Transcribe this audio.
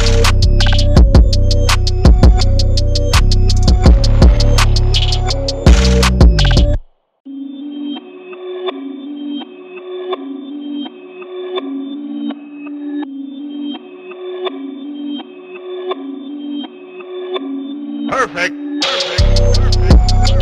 Perfect.